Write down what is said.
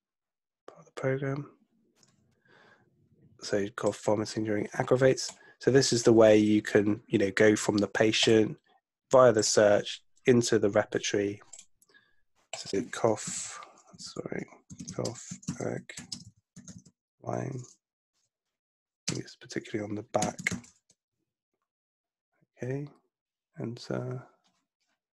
part of the program. So cough, vomiting during aggravates. So this is the way you can, go from the patient via the search into the repertory. So cough, ag, line. It's particularly on the back. Okay, enter.